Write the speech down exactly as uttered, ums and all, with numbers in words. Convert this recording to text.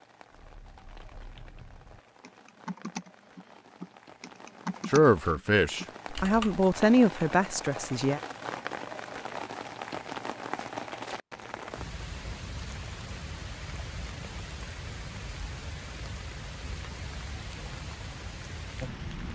Sure of her fish. I haven't bought any of her best dresses yet.